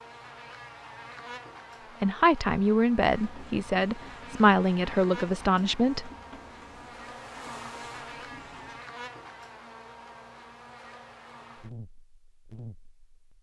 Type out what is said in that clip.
"And high time you were in bed," he said, smiling at her look of astonishment.